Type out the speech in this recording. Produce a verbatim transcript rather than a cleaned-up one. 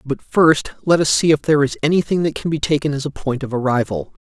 But first, let us see if there is anything that can be taken as a point of arrival.